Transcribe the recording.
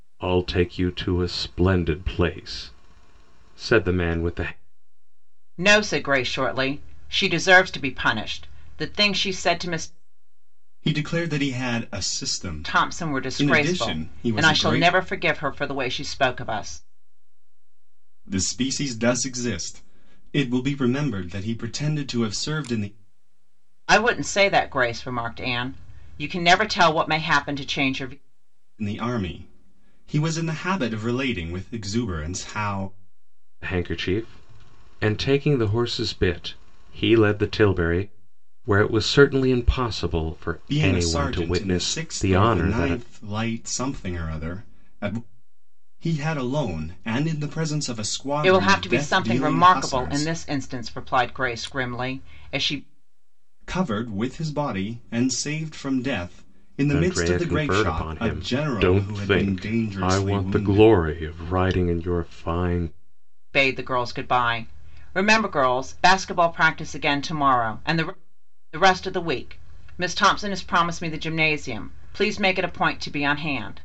"I'll take you to a splendid place," said the man with the hat. "No," said Grace shortly. "She deserves to be punished. The things she said to Mr. He declared that he had a system. Thompson were disgraceful, and I shall never forgive her for the way she spoke of us." The species does exist. It will be remembered that he pretended to have served in the... "I wouldn't say that, Grace," remarked Anne. "You can never tell what may happen to change your view." "In the army. He was in the habit of relating with exuberance how..." "... handkerchief, and taking the horse's bit, he led the Tilbury, where it was certainly impossible for anyone to witness the honor that light something or other he had alone, and in the presence of a squadron. It will have to be something remarkable in this instance," replied Grace grimly, as she covered with his body and saved from death in the midst of the grape shot a general who had been dangerously wounded. "I want the glory of riding in your fine..." Bade the girls goodbye. "Remember, girls, basketball practice again tomorrow, and the rest of the week. Miss Thompson has promised me the gymnasium. Please make it a point to be on hand."